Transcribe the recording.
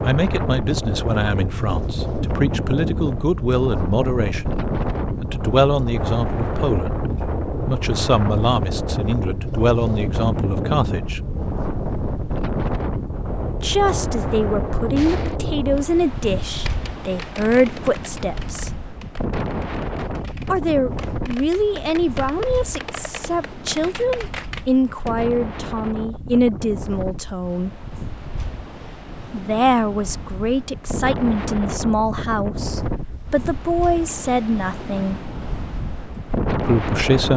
I make it my business when I am in France to preach political goodwill and moderation, and to dwell on the example of Poland, much as some alarmists in England dwell on the example of Carthage. Just as they were putting the potatoes in a dish, they heard footsteps. "Are there really any Brownies except children?" inquired Tommy in a dismal tone. There was great excitement in the small house, but the boys said nothing.